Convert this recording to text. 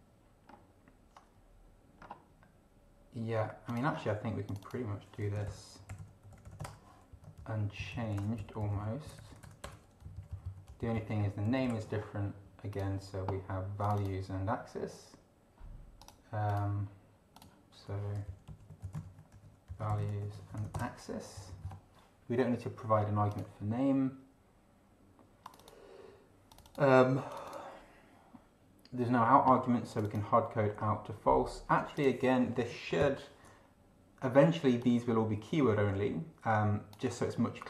Yeah, I mean, actually I think we can pretty much do this unchanged almost. The only thing is the name is different again, so we have values and axis. So values and axis. We don't need to provide an argument for name. There's no out argument, so we can hardcode out to false. Actually, again, this should, eventually these will all be keyword only, just so it's much